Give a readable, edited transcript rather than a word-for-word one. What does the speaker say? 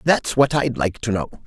That's what I'd like to know.